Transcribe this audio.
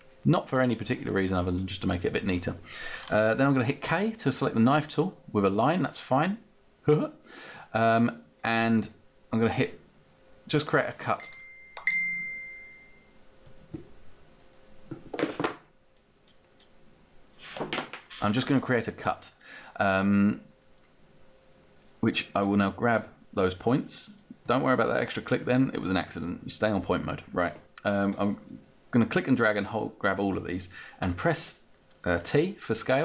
Not for any particular reason other than just to make it a bit neater. Then I'm going to hit K to select the knife tool with a line, that's fine. And I'm going to hit, just create a cut. I'm just going to create a cut, which I will now grab those points. Don't worry about that extra click then, it was an accident. You stay on point mode. Right, I'm going to click and drag and grab all of these and press T for scale.